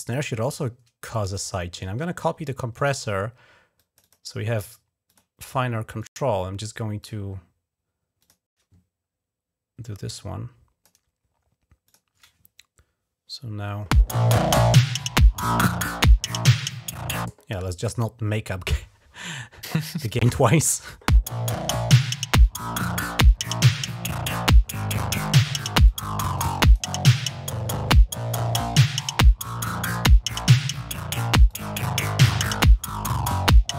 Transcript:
Snare should also cause a sidechain. I'm going to copy the compressor so we have finer control. I'm just going to do this one. So now, yeah, let's just not make up the gain twice.